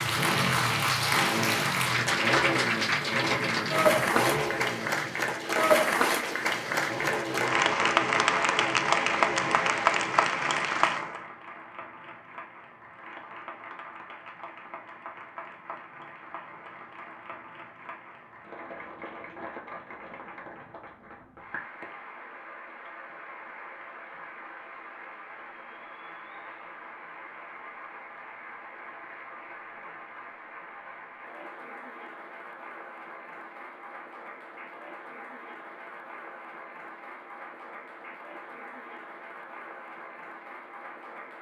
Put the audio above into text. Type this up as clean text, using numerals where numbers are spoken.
(no speech)